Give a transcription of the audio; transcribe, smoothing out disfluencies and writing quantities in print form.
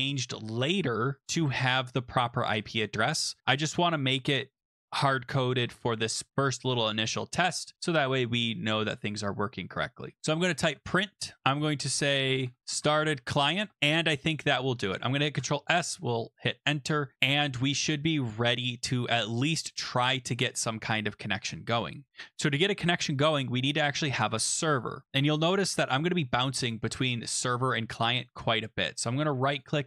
changed later to have the proper IP address. I just want to make it hard-coded for this first little initial test, so that way we know that things are working correctly. So I'm going to type print. I'm going to say started client, and I think that will do it. I'm going to hit Control S, we'll hit enter, and we should be ready to at least try to get some kind of connection going. So to get a connection going, we need to actually have a server. And you'll notice that I'm going to be bouncing between server and client quite a bit. So I'm going to right click